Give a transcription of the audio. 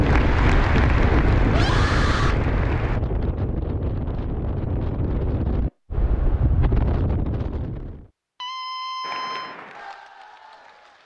(no speech)